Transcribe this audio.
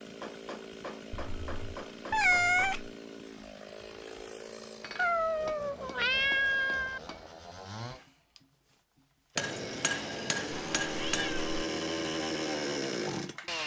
(no speech)